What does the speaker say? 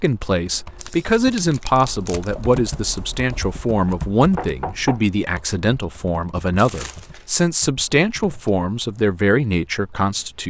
In place, because it is impossible that what is the substantial form of one thing should be the accidental form of another, since substantial forms of their very nature constitute